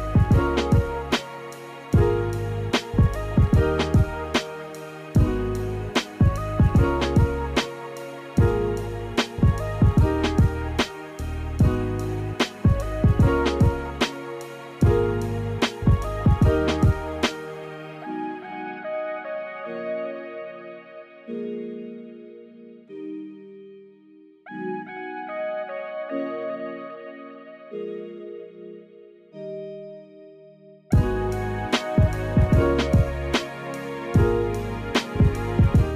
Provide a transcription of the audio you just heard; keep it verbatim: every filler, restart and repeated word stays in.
(no speech)